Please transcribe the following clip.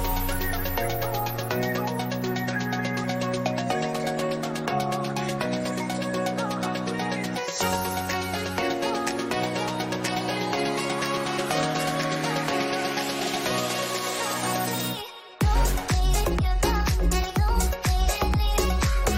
(no speech)